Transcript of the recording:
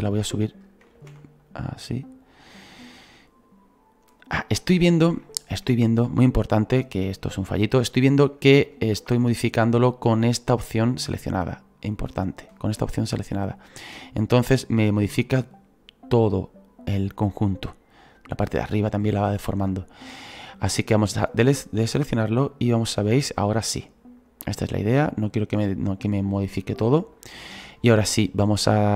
La voy a subir así. Estoy viendo, muy importante, que esto es un fallito. Estoy viendo que estoy modificándolo con esta opción seleccionada. Importante, con esta opción seleccionada. Entonces me modifica todo el conjunto. La parte de arriba también la va deformando. Así que vamos a deseleccionarlo y vamos a ver, ahora sí. Esta es la idea, no quiero que me modifique todo. Y ahora sí, vamos a